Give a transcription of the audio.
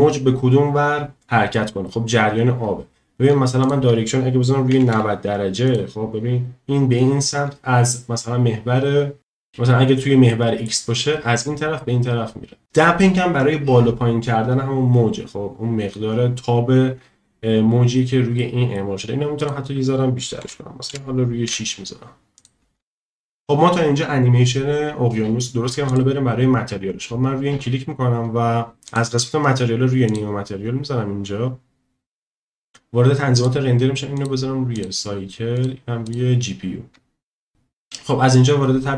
موج به کدوم ور حرکت کنه؟ خب جریان آبه. ببین مثلا من دایرکشن اگه بزنم روی 90 درجه، خب ببین این به این سمت از مثلا محور، مثلا اگه توی محور x باشه از این طرف به این طرف میره. دمپینگ هم برای بالا پایین کردن همون موجه. خب اون مقدار تاب موجی که روی این اعمال شده. اینو میتونم حتی بذارم بیشترش کنم، مثلا حالا روی 6 میذارم. خب ما تا اینجا انیمیشن اقیانوس درست کردیم. حالا بریم برای متریالش. خب من روی این کلیک میکنم و از قسمت متریال روی نیو متریال میذارم اینجا. وارد تنظیمات رندر میشم، اینو بذارم روی سایکل، هم روی جی پی یو. خب از اینجا وارد